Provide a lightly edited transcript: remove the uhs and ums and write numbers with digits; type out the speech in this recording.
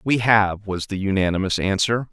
We have was the unanimous answer.